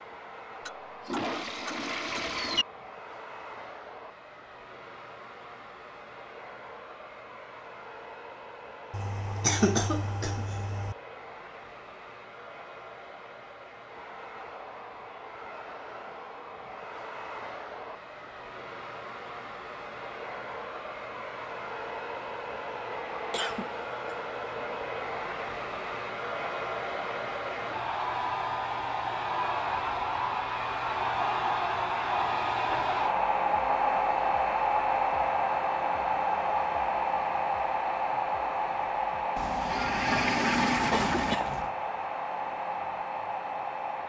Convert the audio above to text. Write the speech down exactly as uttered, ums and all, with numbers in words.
(no speech)